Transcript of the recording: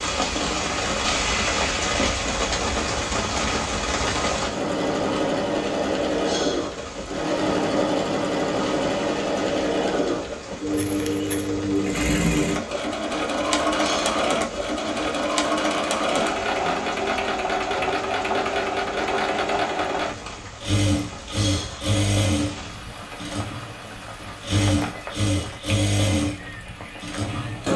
(no speech)